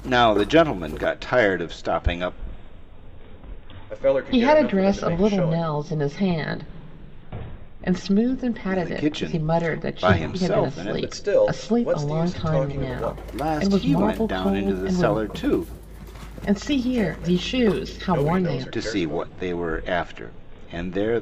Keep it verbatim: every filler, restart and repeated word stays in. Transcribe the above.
Now the gentleman got tired of stopping up. A feller he had a dress of little Nell's in his hand, and smoothed and patted it as he muttered that she had been asleep, still, asleep a long time now, Last and was he marble went down cold into the cellar warm. too. And see here, these shoes, how worn they are. To see what they were after, and there